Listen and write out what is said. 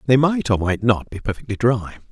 They might or might not be perfectly dry.